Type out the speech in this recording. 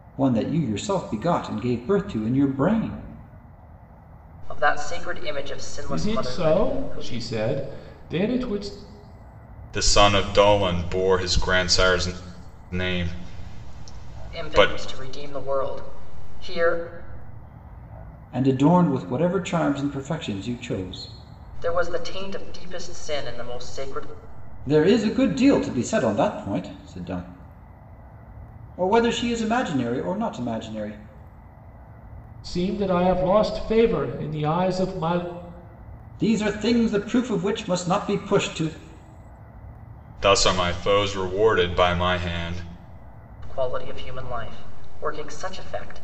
one that you yourself begot and gave birth to in your brain. Of that sacred image of sinless motherhood. Is it so? She said. Then it would... The son of Dolan bore his grandsire's name. Infants to redeem the world. Here... And adorned with whatever charms and perfections you chose. There was the taint of deepest sin in the most sacred... There is a good deal to be said on that point, said Dunn. Or whether she is imaginary or not imaginary. Seem that I have lost favor in the eyes of my... These are things the proof of which must not be pushed to... Thus are my foes rewarded by my hand. Quality of human life, working such effect